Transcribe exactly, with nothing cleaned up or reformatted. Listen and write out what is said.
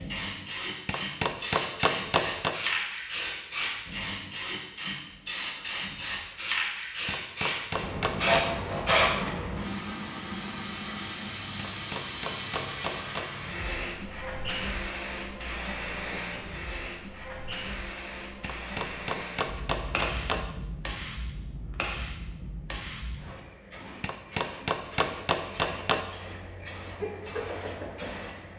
(no speech)